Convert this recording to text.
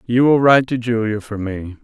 You will write to Julia for me.